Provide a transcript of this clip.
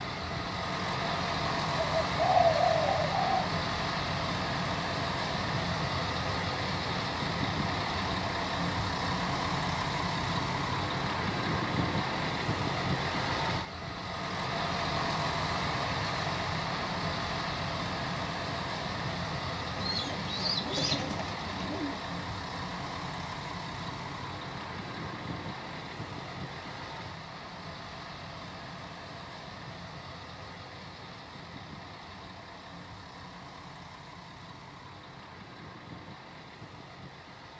(no speech)